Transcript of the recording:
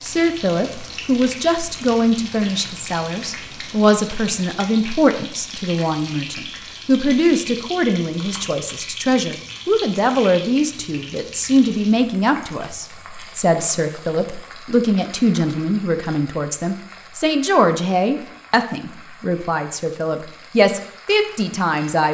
Sir Philip, who was just going to furnish the cellars, was a person of importance to the wine merchant, who produced accordingly his choicest treasure. "Who the devil are these two that seem to be making up to us?" said Sir Philip, looking at two gentlemen who were coming towards them. "St. George, hey?" "Nothing," replied Sir Philip. "Yes, 50 times I